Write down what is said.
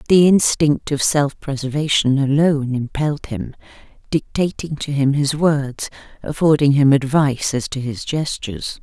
The instinct of self-preservation alone impelled him, dictating to him his words, affording him advice as to his gestures.